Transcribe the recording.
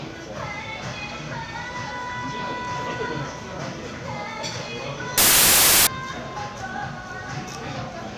(no speech)